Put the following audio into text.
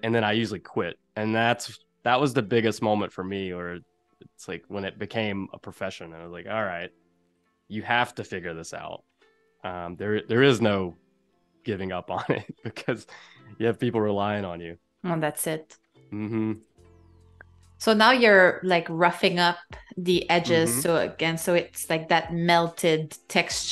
and then I usually quit. And that was the biggest moment for me, or it's like when it became a profession, and I was like, all right, you have to figure this out. There is no giving up on it because you have people relying on you. Oh, that's it. Mm-hmm. So now you're like roughing up the edges, so it's like that melted texture.